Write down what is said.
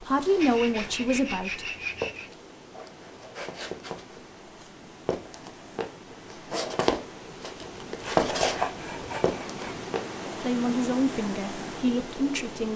hardly knowing what she was about. Playing on his own finger, he looked entreatingly